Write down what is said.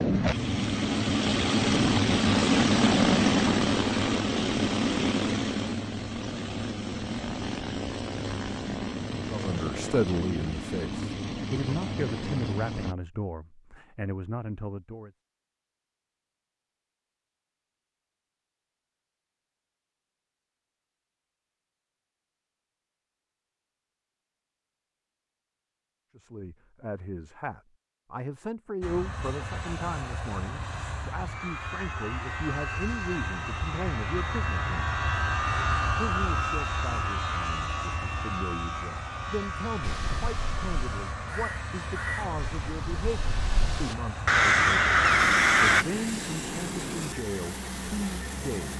Steadily in the face. He did not hear the timid rapping on his door, and it was not until the door... at his hat. I have sent for you for the second time this morning to ask you frankly if you have any reason to complain of your business. Prisoner stretched out his hand with his familiar gesture. Then tell me, quite candidly, what is the cause of your behavior? 2 months later, the then in Camden jail 2 days.